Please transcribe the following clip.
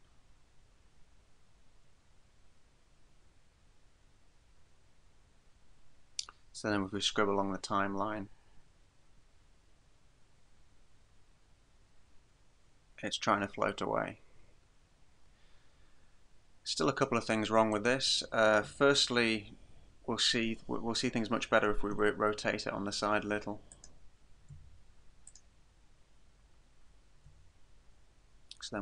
So then if we scrub along the timeline, it's trying to float away. Still a couple of things wrong with this. Firstly, we'll see things much better if we rotate it on the side a little.